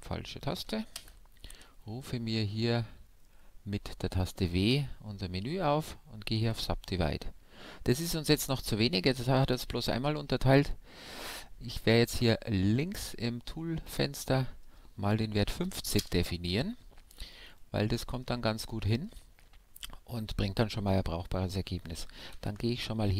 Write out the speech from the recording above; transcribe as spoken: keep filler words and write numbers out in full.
falsche Taste, rufe mir hier mit der Taste W unser Menü auf und gehe hier auf Subdivide. Das ist uns jetzt noch zu wenig, das hat uns bloß einmal unterteilt. Ich werde jetzt hier links im Toolfenster mal den Wert fünfzig definieren, weil das kommt dann ganz gut hin und bringt dann schon mal ein brauchbares Ergebnis. Dann gehe ich schon mal hier